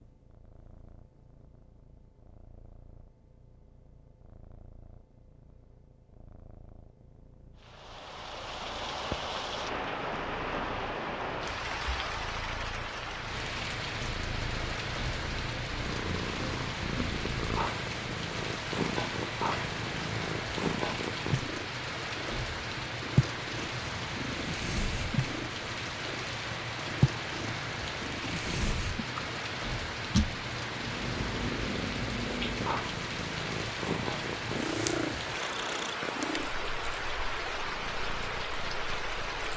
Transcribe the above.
(no speech)